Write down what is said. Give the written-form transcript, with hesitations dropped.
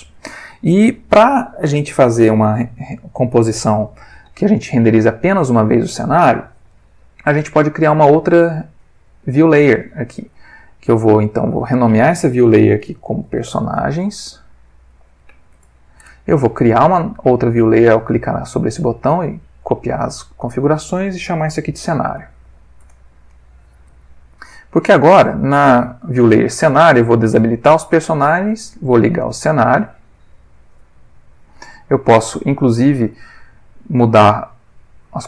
E para a gente fazer uma composição que a gente renderiza apenas uma vez o cenário, a gente pode criar uma outra view layer aqui, que eu vou renomear essa view layer aqui como personagens. Eu vou criar uma outra view layer ao clicar sobre esse botão e copiar as configurações e chamar isso aqui de cenário. Porque agora, na view layer cenário, eu vou desabilitar os personagens, vou ligar o cenário. Eu posso, inclusive, mudar as